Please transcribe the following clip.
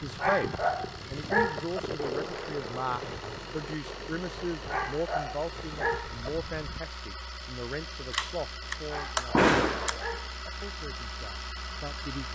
is fake, and it moves also the repertory of Marx to produce grimaces more convulsing and more fantastic than the rents of a cloth torn in a hole. That's also a good show. But it is